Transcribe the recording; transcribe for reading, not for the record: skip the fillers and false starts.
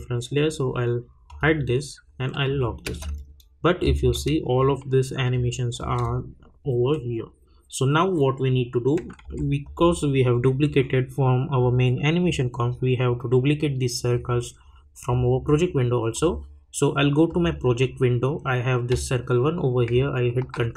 reference layer, so I'll hide this and I'll lock this. But if you see, all of these animations are over here. So now what we need to do, because we have duplicated from our main animation comp, we have to duplicate these circles from our project window also. So I'll go to my project window. I have this circle one over here. I hit Ctrl